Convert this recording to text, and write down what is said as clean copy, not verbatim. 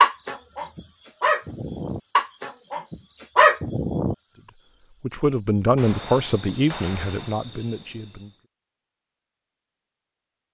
which would have been done in the course of the evening had it not been that she had been